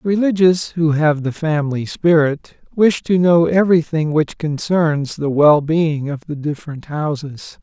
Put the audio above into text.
Religious who have the family spirit wish to know everything which concerns the well-being of the different houses.